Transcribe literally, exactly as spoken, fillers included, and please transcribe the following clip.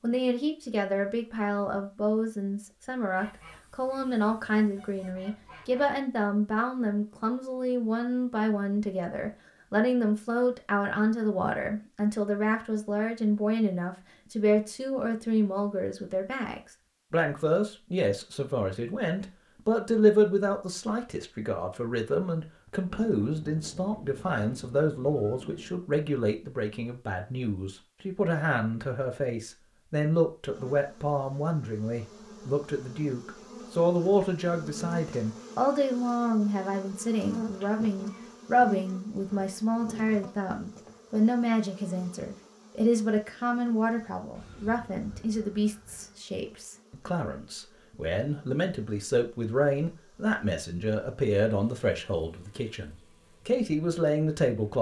When they had heaped together a big pile of boughs and samarak, column, and all kinds of greenery, Gibba and Thumb bound them clumsily one by one together, letting them float out onto the water, until the raft was large and buoyant enough to bear two or three mulgars with their bags. Blank verse, yes, so far as it went, but delivered without the slightest regard for rhythm, and composed in stark defiance of those laws which should regulate the breaking of bad news. She put a hand to her face, then looked at the wet palm wonderingly, looked at the Duke, saw the water jug beside him. All day long have I been sitting, rubbing, rubbing with my small tired thumb, but no magic has answered. It is but a common water problem, roughened into the beast's shapes. Clarence, when, lamentably soaked with rain, that messenger appeared on the threshold of the kitchen. Katy was laying the tablecloth